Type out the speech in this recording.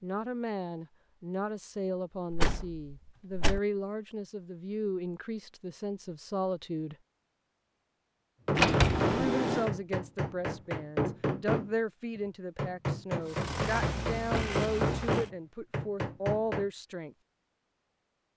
Not a man, not a sail upon the sea. The very largeness of the view increased the sense of solitude. They threw themselves against the breastbands, dug their feet into the packed snow, got down low to it, and put forth all their strength.